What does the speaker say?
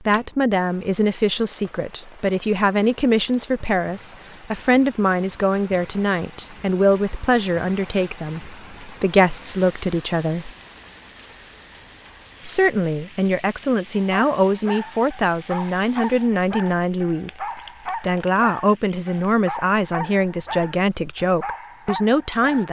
That, madame, is an official secret, but if you have any commissions for Paris, a friend of mine is going there tonight, and will with pleasure undertake them." The guests looked at each other. "Certainly, and your Excellency now owes me 4,999 louis." Danglars opened his enormous eyes on hearing this gigantic joke. "There's no time